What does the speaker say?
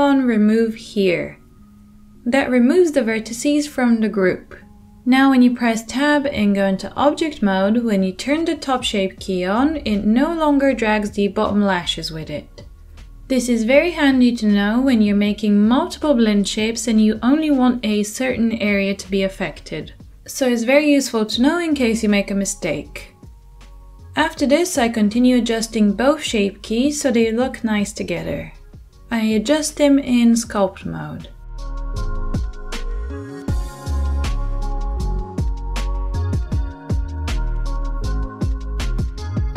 on remove here. That removes the vertices from the group. Now when you press tab and go into object mode, when you turn the top shape key on, it no longer drags the bottom lashes with it. This is very handy to know when you're making multiple blend shapes and you only want a certain area to be affected. So it's very useful to know in case you make a mistake. After this, I continue adjusting both shape keys so they look nice together. I adjust them in sculpt mode.